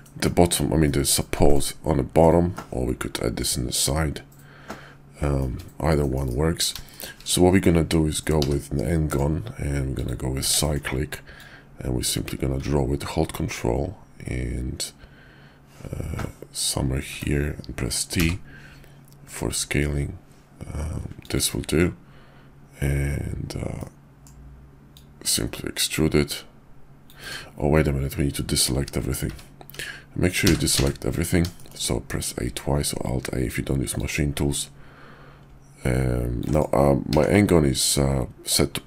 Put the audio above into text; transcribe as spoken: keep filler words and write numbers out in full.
the bottom, I mean the support on the bottom, or we could add this in the side. Um, either one works. So what we're gonna do is go with an end gun, and we're gonna go with cyclic, and we're simply gonna draw with hold control and uh, somewhere here, and press T for scaling. Um, this will do, and uh, simply extrude it. Oh, wait a minute, we need to deselect everything. Make sure you deselect everything, so press A twice or Alt A if you don't use machine tools. Um, now uh, my end gun is uh, set to